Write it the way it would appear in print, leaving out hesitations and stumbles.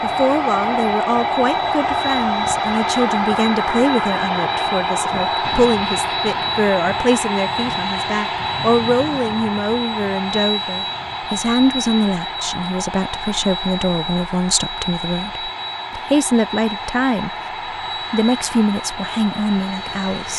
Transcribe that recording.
Before long, they were all quite good friends, and the children began to play with their unlooked-for visitor, pulling his thick fur or placing their feet on his back, or rolling him over and over. His hand was on the latch, and he was about to push open the door when Yvonne stopped him with a word. To hasten the flight of time, the next few minutes will hang on me like hours.